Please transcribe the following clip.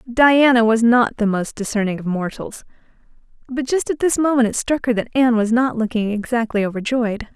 Diana was not the most discerning of mortals, but just at this moment it struck her that Anne was not looking exactly overjoyed.